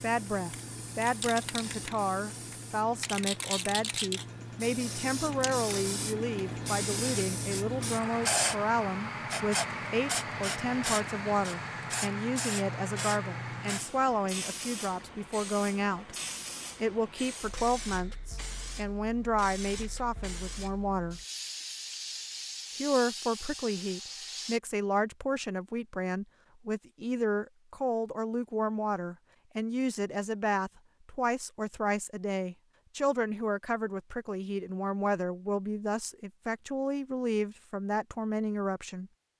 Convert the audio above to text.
Bad breath. Bad breath from catarrh, foul stomach, or bad teeth may be temporarily relieved by diluting a little bromochloralum with 8 or 10 parts of water and using it as a gargle and swallowing a few drops before going out. It will keep for 12 months and when dry may be softened with warm water. Cure for prickly heat. Mix a large portion of wheat bran with either cold or lukewarm water and use it as a bath twice or thrice a day. Children who are covered with prickly heat in warm weather will be thus effectually relieved from that tormenting eruption.